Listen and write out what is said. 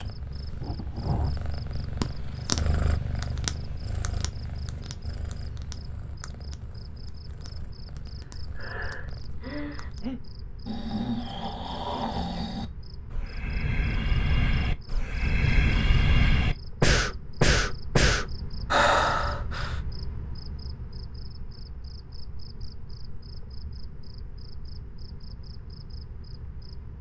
(no speech)